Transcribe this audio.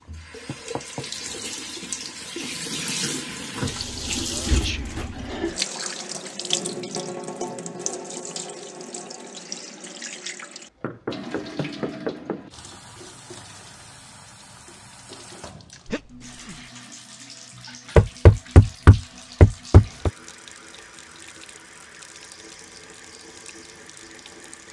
(no speech)